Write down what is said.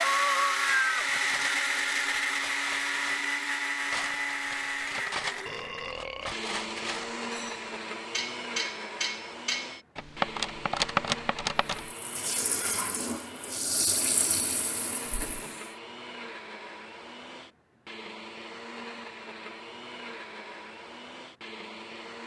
(no speech)